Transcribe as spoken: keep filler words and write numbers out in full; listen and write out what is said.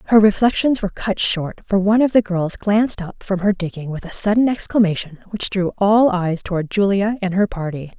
Her reflections were cut short, for one of the girls glanced up from her digging with a sudden exclamation which drew all eyes toward Julia and her party.